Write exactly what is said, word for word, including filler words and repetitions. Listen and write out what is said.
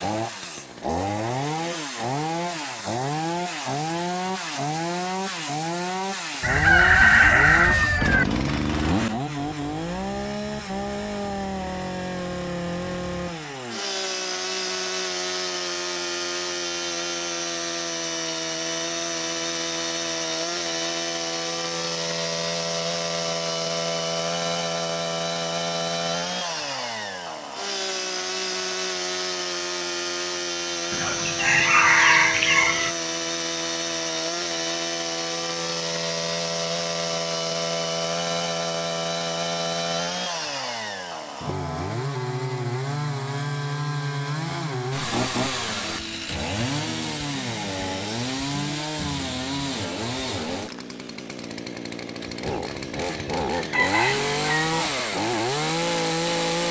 (no speech)